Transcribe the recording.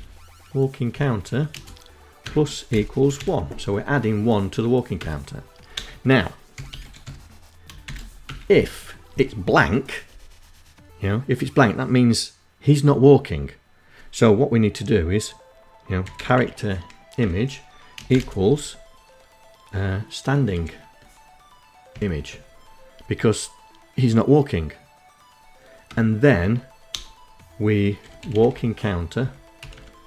walking counter plus equals 1. So we're adding 1 to the walking counter. Now, if it's blank, if it's blank, that means he's not walking. So what we need to do is, character image equals standing image, because he's not walking. And then we walking counter